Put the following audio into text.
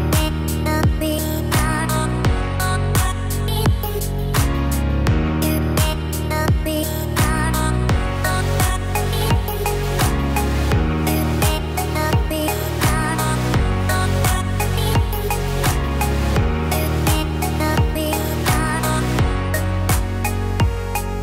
(no speech)